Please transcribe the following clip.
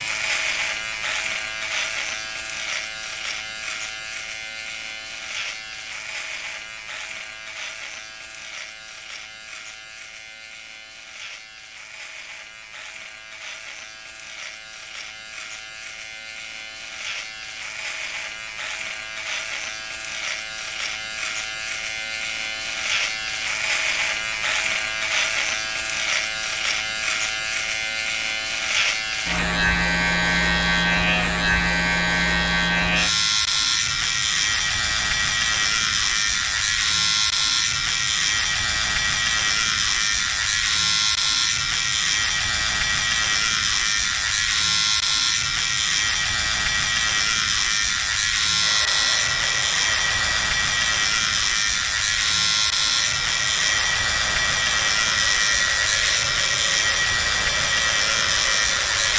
(no speech)